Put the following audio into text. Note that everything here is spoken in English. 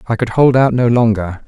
I could hold out no longer.